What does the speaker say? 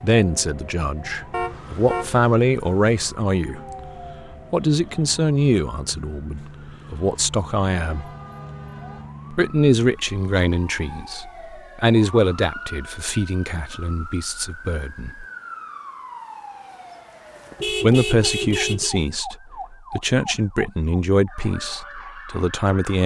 "Then," said the judge, "of what family or race are you?" "What does it concern you?" answered Alban. "Of what stock I am." Britain is rich in grain and trees, and is well adapted for feeding cattle and beasts of burden. When the persecution ceased, the Church in Britain enjoyed peace till the time of the